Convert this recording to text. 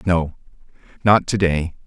No, not today.